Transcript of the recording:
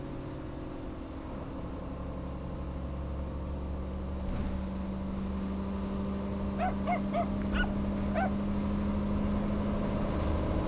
(no speech)